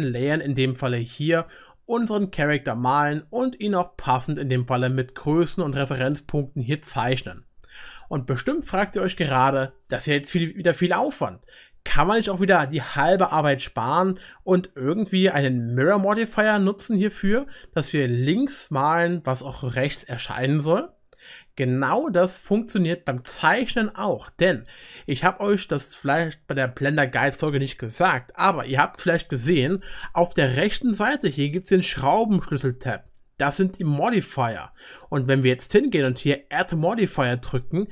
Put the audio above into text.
Layern, in dem Falle hier, unseren Charakter malen und ihn auch passend in dem Falle mit Größen und Referenzpunkten hier zeichnen. Und bestimmt fragt ihr euch gerade, das ist ja jetzt wieder viel Aufwand. Kann man nicht auch wieder die halbe Arbeit sparen und irgendwie einen Mirror Modifier nutzen hierfür, dass wir links malen, was auch rechts erscheinen soll? Genau das funktioniert beim Zeichnen auch, denn ich habe euch das vielleicht bei der Blender Guide Folge nicht gesagt, aber ihr habt vielleicht gesehen, auf der rechten Seite hier gibt es den Schraubenschlüssel-Tab. Das sind die Modifier. Und wenn wir jetzt hingehen und hier Add Modifier drücken,